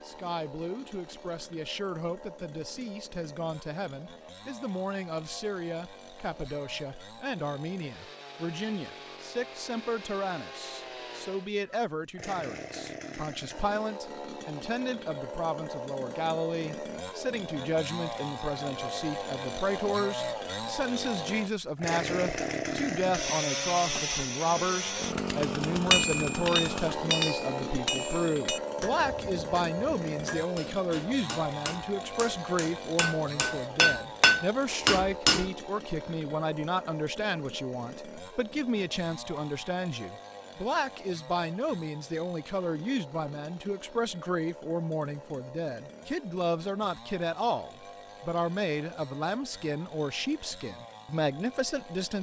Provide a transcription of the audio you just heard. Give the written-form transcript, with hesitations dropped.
Sky blue, to express the assured hope that the deceased has gone to heaven, is the mourning of Syria, Cappadocia, and Armenia. Virginia, sic semper tyrannis, so be it ever to tyrants. Pontius Pilate, intendant of the province of Lower Galilee, sitting to judgment in the presidential seat of the praetors, sentences Jesus of Nazareth to death on a cross between robbers, as the numerous and notorious testimonies of the people prove. Black is by no means the only color used by men to express grief or mourning for the dead. Never strike, beat, or kick me when I do not understand what you want, but give me a chance to understand you. Black is by no means the only color used by men to express grief or mourning for the dead. Kid gloves are not kid at all, but are made of lambskin or sheepskin. Magnificent distance